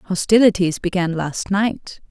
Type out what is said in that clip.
Hostilities began last night.